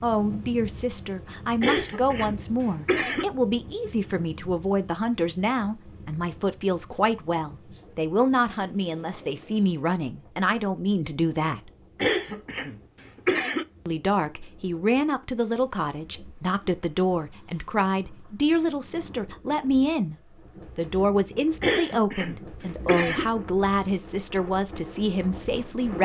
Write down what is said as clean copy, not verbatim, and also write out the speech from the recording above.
"Oh, dear sister, I must go once more. It will be easy for me to avoid the hunters now, and my foot feels quite well. They will not hunt me unless they see me running, and I don't mean to do that." Dark, he ran up to the little cottage, knocked at the door, and cried, "Dear little sister, let me in." The door was instantly opened, and oh, how glad his sister was to see him safely